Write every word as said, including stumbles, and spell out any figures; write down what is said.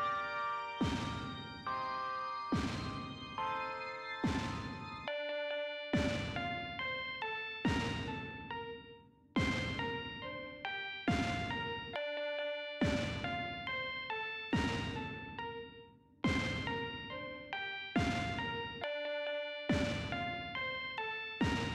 (no speech)